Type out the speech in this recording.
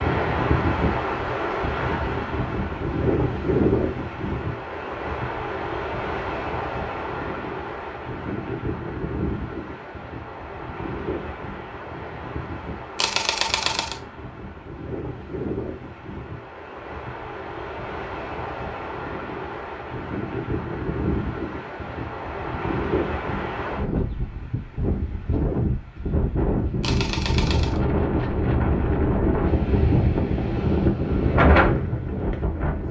(no speech)